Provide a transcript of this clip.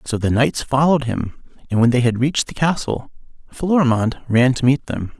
So the knights followed him, and when they had reached the castle, Florimond ran to meet them.